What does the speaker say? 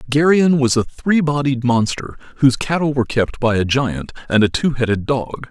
Geryon was a three-bodied monster whose cattle were kept by a giant and a two-headed dog.